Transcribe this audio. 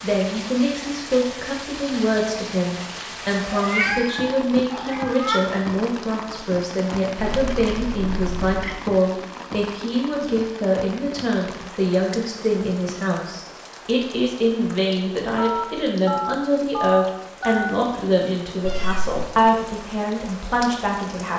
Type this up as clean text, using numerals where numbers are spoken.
Then Phoenix spoke comforting words to him and promised that she would make him richer and more prosperous than he had ever been in his life before, if he would give her in return the youngest thing in his house. "It is in vain that I have hidden them under the earth and locked them into the castle," answered his parent, and plunged back into the house.